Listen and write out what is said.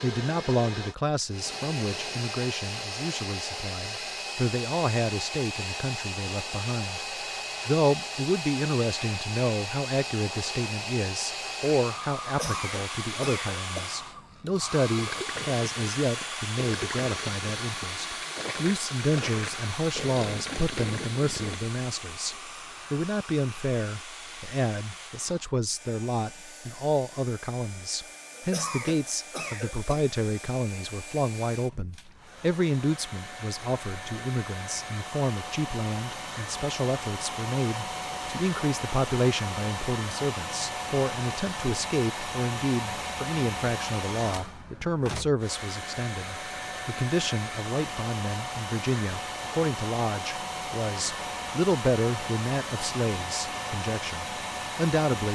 They did not belong to the classes from which immigration is usually supplied, for they all had a stake in the country they left behind. Though it would be interesting to know how accurate this statement is, or how applicable to the other colonies. No study has as yet been made to gratify that interest. Loose indentures and harsh laws put them at the mercy of their masters. It would not be unfair to add that such was their lot in all other colonies. Hence the gates of the proprietary colonies were flung wide open. Every inducement was offered to immigrants in the form of cheap land, and special efforts were made to increase the population by importing servants. For an attempt to escape, or indeed for any infraction of the law, the term of service was extended. The condition of white bondmen in Virginia, according to Lodge, was little better than that of slaves. Conjecture. Undoubtedly,